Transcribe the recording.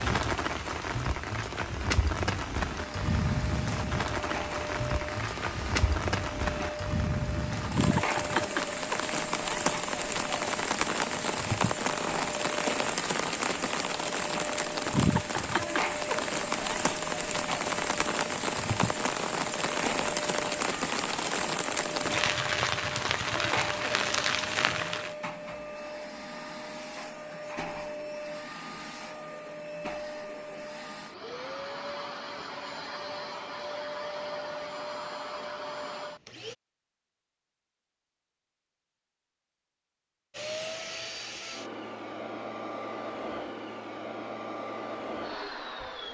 (no speech)